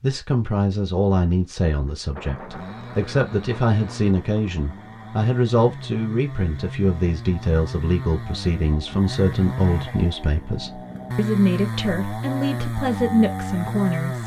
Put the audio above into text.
This comprises all I need say on the subject, except that if I had seen occasion, I had resolved to reprint a few of these details of legal proceedings from certain old newspapers. Of native turf and lead to pleasant nooks and corners.